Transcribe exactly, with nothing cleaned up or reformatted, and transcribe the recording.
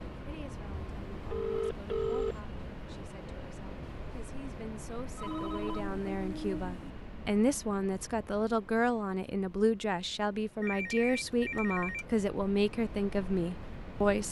It is Valentine. Let's go to Fort Papa, she said to herself, because he's been so sick away down there in Cuba. And this one that's got the little girl on it in a blue dress shall be for my dear sweet mama, because it will make her think of me. Voice.